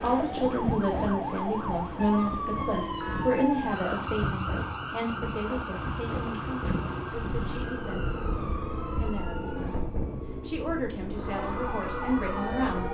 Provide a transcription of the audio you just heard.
All the children who lived on the sandy bluff known as "the cliff" were in the habit of bathing there, and the day they took to taking in country was the chief event in their meeting. She ordered him to saddle her horse and bring him around.